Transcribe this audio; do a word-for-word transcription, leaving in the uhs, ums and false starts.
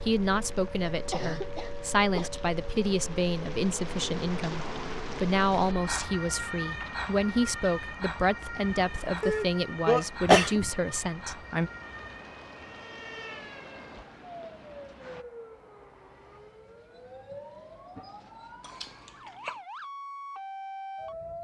He had not spoken of it to her, silenced by the piteous bane of insufficient income. But now almost he was free. When he spoke, the breadth and depth of the thing it was would induce her assent. I'm...